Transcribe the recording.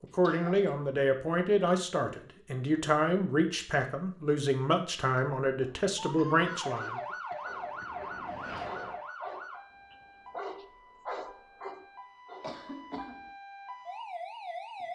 Accordingly, on the day appointed, I started. In due time, reached Peckham, losing much time on a detestable branch line.